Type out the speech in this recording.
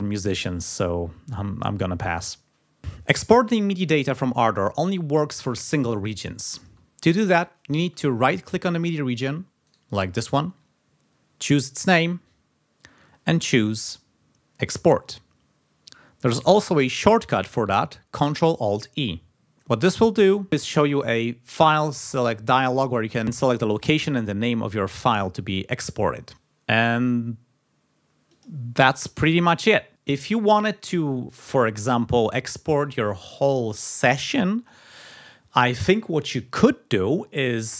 musicians, so I'm gonna pass. Exporting MIDI data from Ardour only works for single regions. To do that, you need to right-click on the MIDI region, like this one, choose its name, and choose Export. There's also a shortcut for that, Ctrl-Alt-E. What this will do is show you a file select dialog where you can select the location and the name of your file to be exported. And that's pretty much it. If you wanted to, for example, export your whole session, I think what you could do is